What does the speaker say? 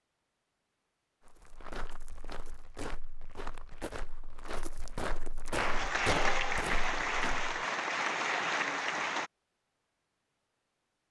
(no speech)